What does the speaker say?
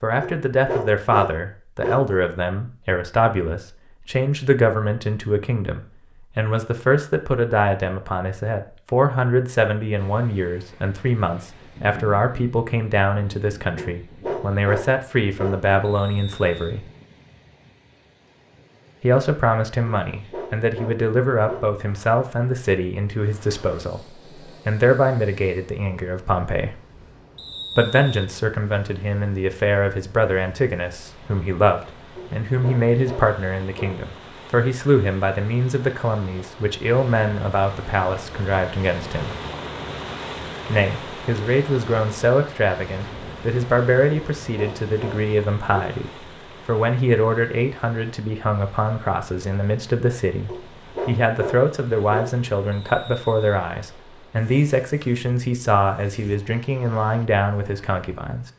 For after the death of their father, the elder of them, Aristobulus, changed the government into a kingdom, and was the first that put a diadem upon his head. 471 years and 3 months after our people came down into this country, when they were set free from the Babylonian slavery. He also promised him money, and that he would deliver up both himself and the city into his disposal, and thereby mitigated the anger of Pompey. But vengeance circumvented him in the affair of his brother Antigonus, whom he loved, and whom he made his partner in the kingdom. For he slew him by the means of the calumnies which ill men about the palace contrived against him. Nay, his rage was grown so extravagant that his barbarity proceeded to the degree of impiety. For when he had ordered 800 to be hung upon crosses in the midst of the city, he had the throats of their wives and children cut before their eyes, and these executions he saw as he was drinking and lying down with his concubines.